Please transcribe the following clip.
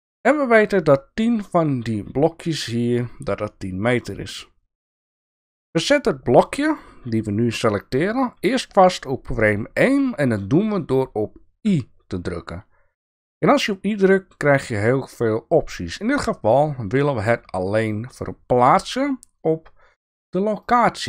En we weten dat 10 van die blokjes hier, dat het 10 meter is. We zetten het blokje, die we nu selecteren, eerst vast op frame 1 en dat doen we door op I te drukken. En als je op I drukt, krijg je heel veel opties. In dit geval willen we het alleen verplaatsen op de locatie.